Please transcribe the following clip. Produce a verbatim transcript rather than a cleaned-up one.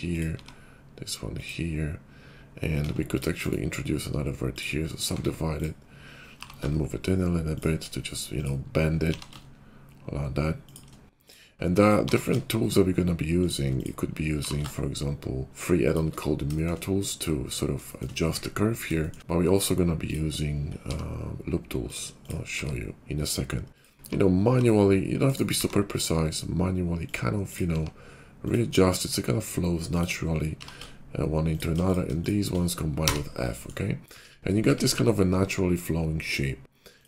here, this one here, and we could actually introduce another vert here, so subdivide it and move it in a little bit to just, you know, bend it like that. And there are different tools that we're going to be using. You could be using, for example, free add-on called Mira Tools to sort of adjust the curve here. But we're also going to be using uh, loop tools. I'll show you in a second. You know, manually, you don't have to be super precise. Manually, kind of, you know, readjust it so it kind of flows naturally uh, one into another. And these ones combine with F, okay? And you got this kind of a naturally flowing shape.